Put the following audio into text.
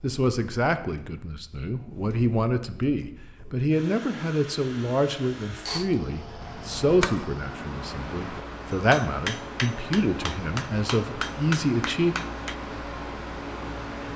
This was exactly, goodness knew, what he wanted to be, but he had never had it so largely and freely, so supernaturally simply, for that matter, imputed to him as of easy achievement.